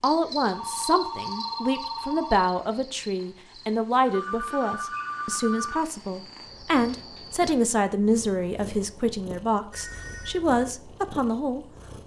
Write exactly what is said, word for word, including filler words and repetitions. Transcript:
All at once, something leaped from the bough of a tree and alighted before us as soon as possible, and, setting aside the misery of his quitting their box, she was, upon the whole,